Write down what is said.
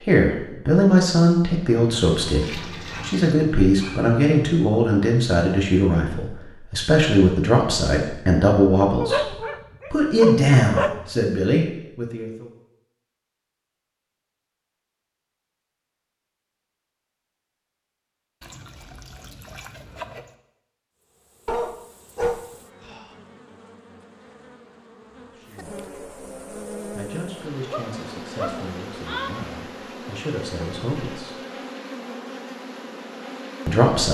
Here, Billy, my son, take the old soap stick. She's a good piece, but I'm getting too old and dim-sighted to shoot a rifle, especially with the drop sight and double wobbles. Put it down, said Billy, with the authority. I judged Billy's chance of success when he looks at his gun. I should have said it was hopeless. Drop sight.